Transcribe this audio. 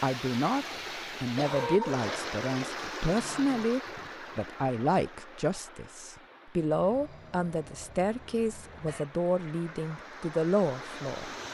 I do not and never did like Speransky personally, but I like justice. Below, under the staircase, was a door leading to the lower floor.